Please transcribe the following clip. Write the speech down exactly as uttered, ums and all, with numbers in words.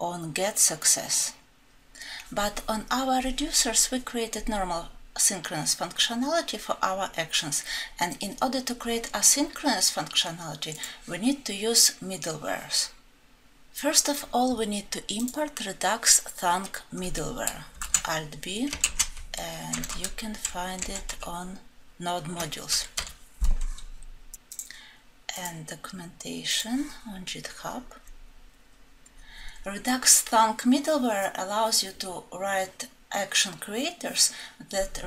on get success. But on our reducers, we created normal synchronous functionality for our actions, and in order to create asynchronous functionality, we need to use middlewares. First of all, we need to import Redux Thunk middleware, Alt B, and you can find it on Node Modules. And documentation on GitHub. Redux Thunk middleware allows you to write action creators that